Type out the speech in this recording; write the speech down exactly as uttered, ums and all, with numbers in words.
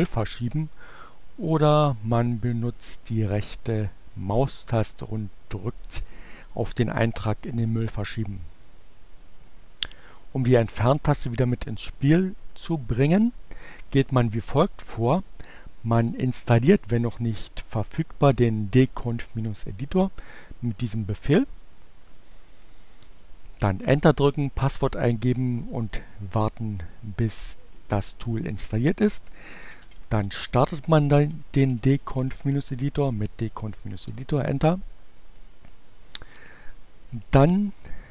verschieben oder man benutzt die rechte Maustaste und drückt auf den Eintrag in den Müll verschieben. Um die Entferntaste wieder mit ins Spiel zu bringen, geht man wie folgt vor. Man installiert, wenn noch nicht verfügbar, den dconf-editor mit diesem Befehl. Dann Enter drücken, Passwort eingeben und warten, bis das Tool installiert ist. Dann startet man dann den dconf-editor mit dconf-editor, Enter. Dann